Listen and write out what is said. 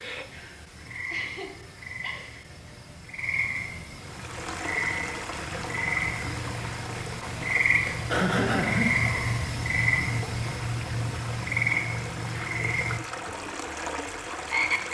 (no speech)